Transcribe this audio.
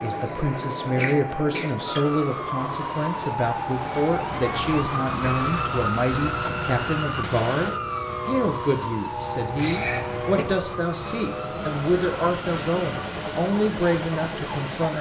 Is the Princess Mary a person of so little consequence about the court that she is not known to a mighty captain of the guard? Hail, good youth, said he. What dost thou seek, and whither art thou going? Only brave enough to confront